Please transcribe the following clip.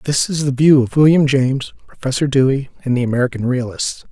This is the view of William James, Professor Dewey, and the American Realists.